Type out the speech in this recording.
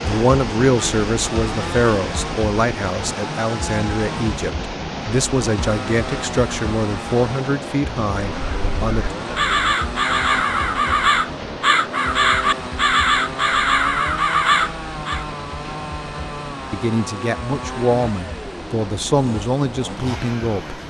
One of real service was the Pharos, or lighthouse, at Alexandria, Egypt. This was a gigantic structure more than 400 feet high on the beginning to get much warmer, though the sun was only just peeping up.